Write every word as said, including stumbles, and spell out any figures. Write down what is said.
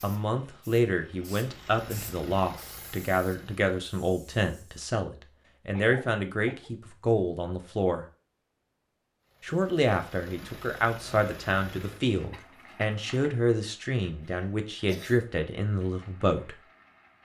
A month later, he went up into the loft to gather together some old tin to sell it, and there he found a great heap of gold on the floor. Shortly after, he took her outside the town to the field, and showed her the stream down which he had drifted in the little boat.